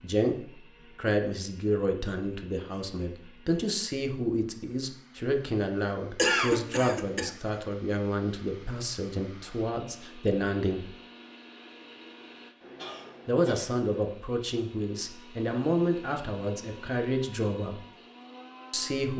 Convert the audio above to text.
"Jane," cried Mrs. Gilroy, turning to the housemaid, "don't you see who it is?" Shrieking aloud, she was dragged by the startled young man into the passage and towards the landing. There was a sound of approaching wheels, and a moment afterwards a carriage drove up. "See who